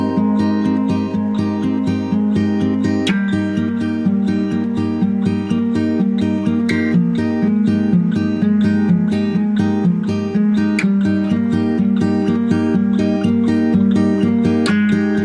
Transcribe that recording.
(no speech)